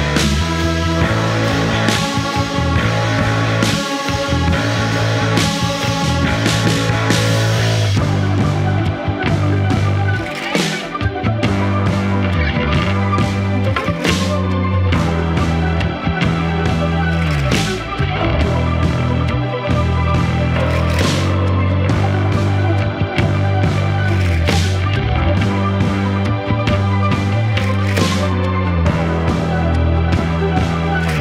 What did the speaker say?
(no speech)